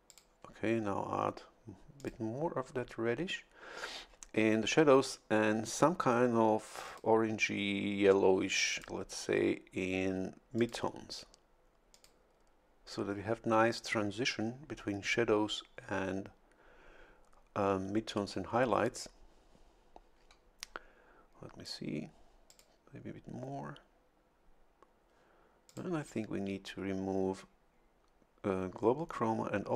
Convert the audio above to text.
Okay, now add a bit more of that reddish in the shadows and some kind of orangey yellowish, let's say, in midtones, so that we have nice transition between shadows and midtones and highlights. Let me see, maybe a bit more. And I think we need to remove global chroma and